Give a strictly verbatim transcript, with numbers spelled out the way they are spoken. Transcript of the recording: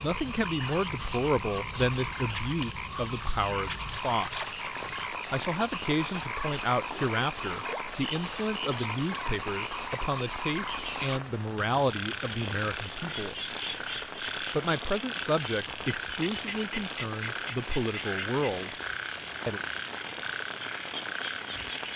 Nothing can be more deplorable than this abuse of the powers of thought. I shall have occasion to point out hereafter the influence of the newspapers upon the taste and the morality of the American people; but my present subject exclusively concerns the political world.